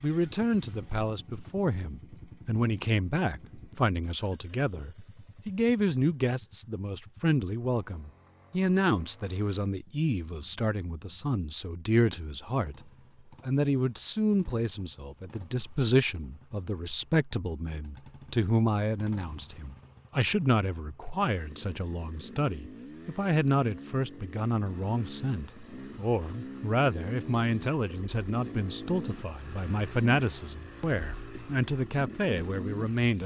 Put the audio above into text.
We returned to the palace before him, and when he came back, finding us all together, he gave his new guests the most friendly welcome. He announced that he was on the eve of starting with the son so dear to his heart, and that he would soon place himself at the disposition of the respectable men to whom I had announced him. I should not have required such a long study if I had not at first begun on a wrong scent, or, rather, if my intelligence had not been stultified by my fanaticism. And to the café where we remained